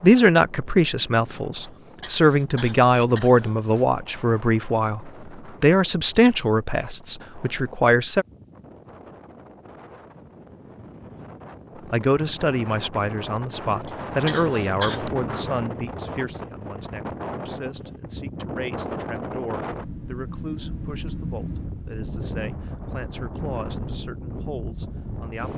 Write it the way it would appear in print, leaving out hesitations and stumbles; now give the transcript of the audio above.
These are not capricious mouthfuls, serving to beguile the boredom of the watch for a brief while. They are substantial repasts, which require I go to study my spiders on the spot at an early hour before the sun beats fiercely on one's neck. Persist and seek to raise the trapdoor. The recluse pushes the bolt, that is to say, plants her claws into certain holes on the opposite